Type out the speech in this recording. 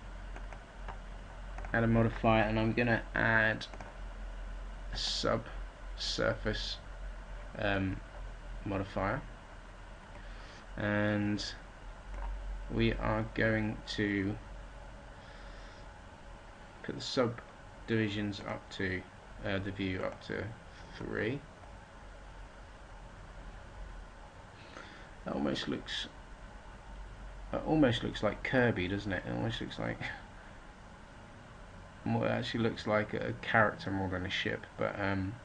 add a modifier, and I'm gonna add a subsurface modifier, and we are going to put the subdivisions up to the view up to 3. That almost looks like Kirby, doesn't it? It almost looks like, well, it actually looks like a character more than a ship, but